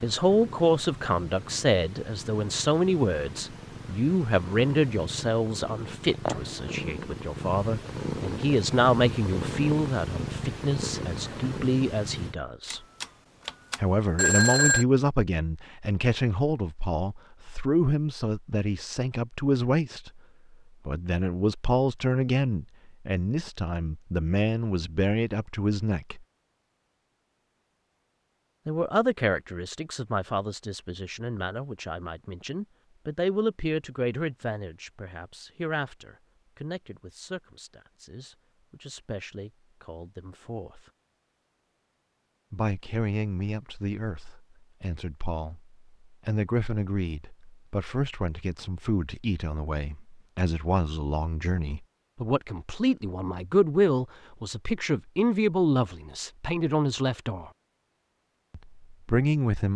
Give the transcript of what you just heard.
His whole course of conduct said, as though in so many words, "You have rendered yourselves unfit to associate with your father, and he is now making you feel that unfitness as deeply as he does." However, in a moment he was up again, and catching hold of Paul, threw him so that he sank up to his waist. But then it was Paul's turn again, and this time the man was buried up to his neck. There were other characteristics of my father's disposition and manner which I might mention, but they will appear to greater advantage, perhaps, hereafter, connected with circumstances which especially called them forth. "By carrying me up to the earth," answered Paul, and the Gryphon agreed, but first went to get some food to eat on the way, as it was a long journey. But what completely won my good will was a picture of enviable loveliness painted on his left arm. Bringing with him